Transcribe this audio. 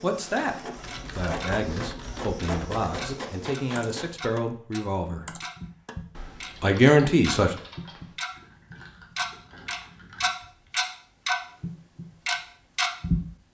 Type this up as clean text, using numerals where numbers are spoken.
What's that? laughed Agnes, opening the box and taking out a 6-barrel revolver. I guarantee such...